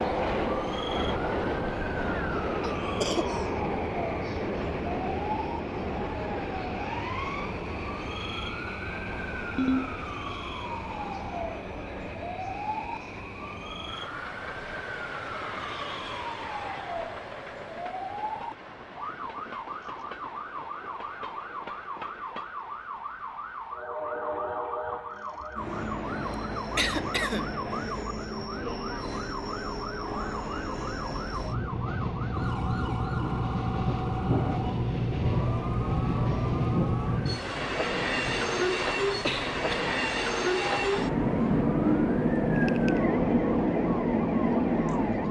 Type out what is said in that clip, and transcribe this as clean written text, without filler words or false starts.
(no speech)